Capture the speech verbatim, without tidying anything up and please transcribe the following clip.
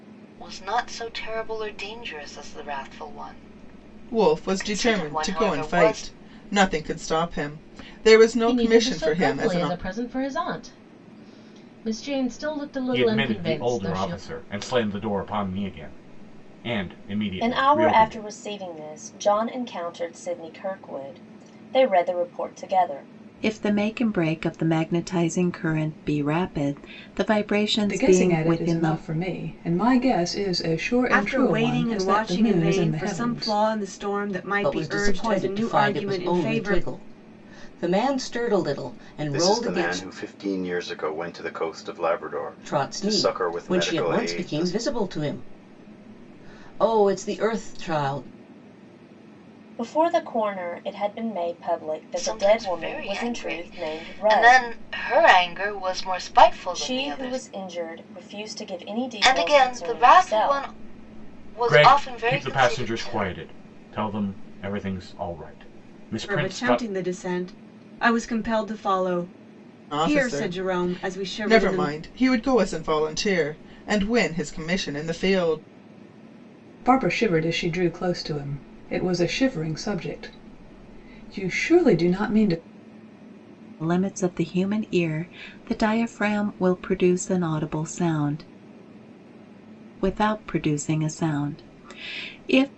was not so terrible or dangerous as the wrathful one. Wolf was determined one, to go and fight. Was... Nothing could stop him. There was no he commission for him as, an... as a present for his aunt. Miss Jane still looked a little he admitted unconvinced. The older officer and slammed the door upon me again. And immediately... An hour after it. receiving this, John encountered Sidney Kirkwood. They read the report together. If the make and break of the magnetizing current be rapid, the vibrations the being at within it is enough the... for me, and my guess is as sure and After true waiting one and watching in vain for heavens. some flaw in the storm that might but be urged as a new argument in favor... Twiggle. The man stirred a little and this rolled against... This is the man who fifteen years ago went to the coast of Labrador Trot to succor with when medical she at once aid. became visible to him. Oh, it's the Earth Child. Before the coroner, it had been made public that Sometimes the dead woman was in truth named Rudd. And then her anger was more spiteful than she the others. She who was injured refused to give any details. And again, the wrathful one was Greg, often very keep the passengers quieted. Tell them everything's all right. Miss Prince attempting the descent, I was compelled to follow. Officer. Here, said Jerome, as we shivered. Never mind. He would go as a volunteer and win his commission in the field. Barbara shivered as she drew close to him. It was a shivering subject. You surely do not mean to... limits of the human ear, the diaphragm will produce an audible sound without producing a sound. If